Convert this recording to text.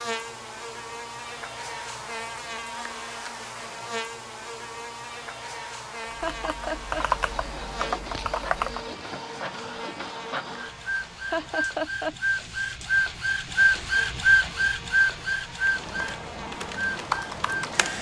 (no speech)